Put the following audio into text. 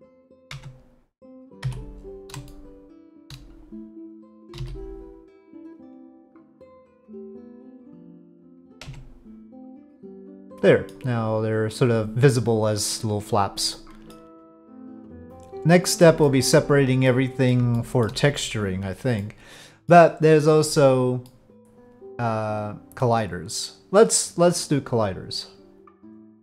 There, now they're sort of visible as little flaps. Next step will be separating everything for texturing, I think. But there's also colliders. Let's do colliders.